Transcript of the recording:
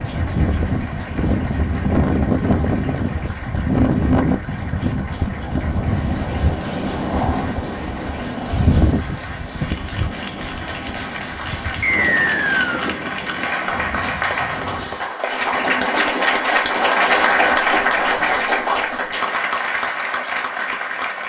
(no speech)